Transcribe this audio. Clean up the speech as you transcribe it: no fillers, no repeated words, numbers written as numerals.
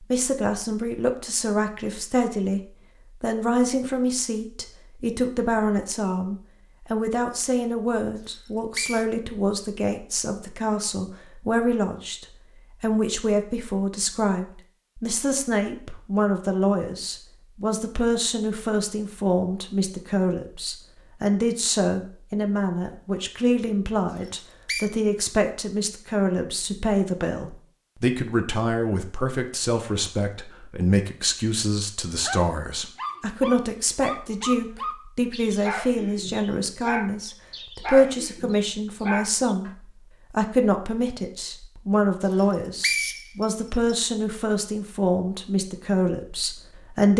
Mr. Glastonbury looked at Sir Ratcliffe steadily, then rising from his seat, he took the baronet's arm, and without saying a word walked slowly towards the gates of the castle where he lodged, and which we have before described. Mr. Snape, one of the lawyers, was the person who first informed Mr. Coelebs, and did so in a manner which clearly implied that he expected Mr. Coelebs to pay the bill. They could retire with perfect self-respect and make excuses to the stars. I could not expect the Duke, deeply as I feel his generous kindness, to purchase a commission for my son. I could not permit it. One of the lawyers was the person who first informed Mr. Coelebs, and